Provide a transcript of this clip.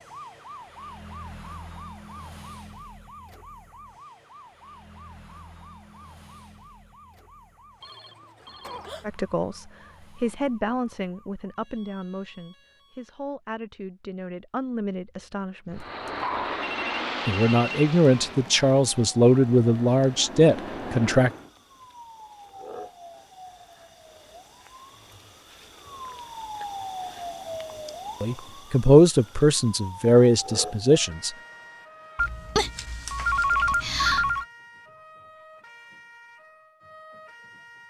Spectacles, his head balancing with an up and down motion. His whole attitude denoted unlimited astonishment. They were not ignorant that Charles was loaded with a large debt contracted. Composed of persons of various dispositions.